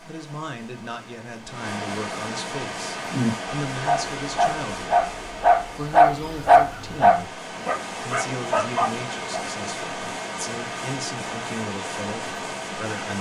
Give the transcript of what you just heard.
but his mind had not yet had time to work on his face and the mask of his childhood, for he was only 13, concealed his even nature successfully. It's an innocent-looking little fellow, rather